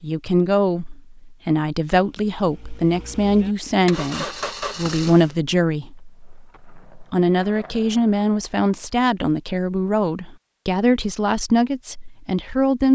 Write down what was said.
You can go, and I devoutly hope the next man you sandbag will be one of the jury." On another occasion a man was found stabbed on the Cariboo Road, gathered his last nuggets, and hurled them